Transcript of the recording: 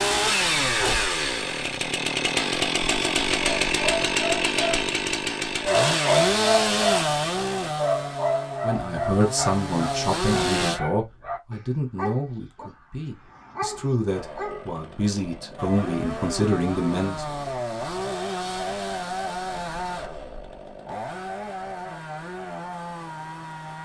When I heard someone chopping on the door, I didn't know who it could be. It's true that, while busied only in considering the menace,